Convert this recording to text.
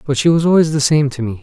but she was always the same to me.